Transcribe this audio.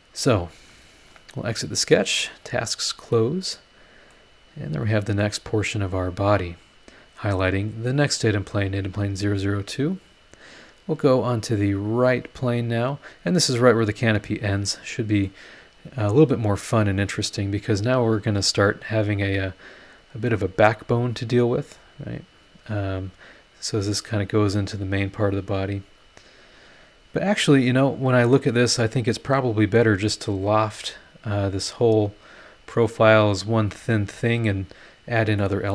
So we'll exit the sketch, tasks close, and then we have the next portion of our body, highlighting the next datum plane 002. We'll go onto the right plane now, and this is right where the canopy ends. Should be a little bit more fun and interesting because now we're going to start having a bit of a backbone to deal with, right? So as this kind of goes into the main part of the body. But actually, you know, when I look at this, I think it's probably better just to loft this whole profile as one thin thing and add in other elements.